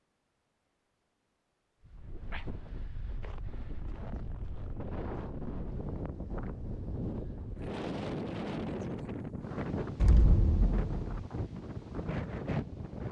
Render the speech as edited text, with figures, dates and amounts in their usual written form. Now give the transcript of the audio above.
(no speech)